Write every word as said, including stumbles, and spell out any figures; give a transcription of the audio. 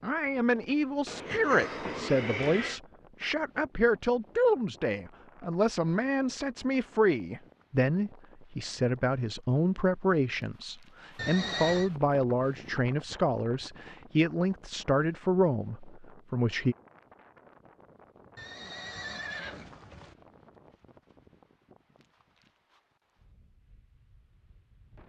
I am an evil spirit, said the voice, shut up here till doomsday, unless a man sets me free. Then he set about his own preparations, and followed by a large train of scholars, he at length started for Rome, from which he